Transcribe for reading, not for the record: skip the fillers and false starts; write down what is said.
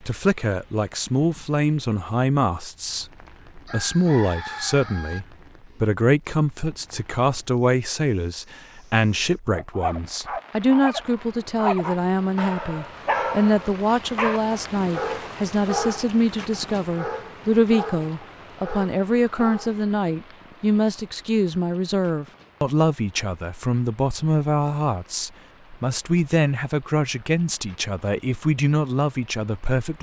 to flicker like small flames on high masts. A small light, certainly, but a great comfort to cast-away sailors and shipwrecked ones. I do not scruple to tell you that I am unhappy, and that the watch of the last night has not assisted me to discover Ludovico. Upon every occurrence of the night, you must excuse my reserve. Not love each other from the bottom of our hearts. Must we then have a grudge against each other if we do not love each other perfectly?